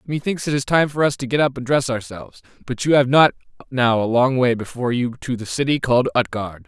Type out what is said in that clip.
Methinks it is time for us to get up and dress ourselves, but you have not now a long way before you to the city called Utgard.